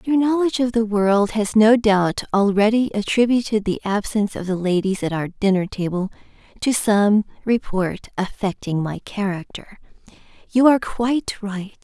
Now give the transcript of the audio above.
Your knowledge of the world has no doubt already attributed the absence of the ladies at our dinner table to some report affecting my character. You are quite right.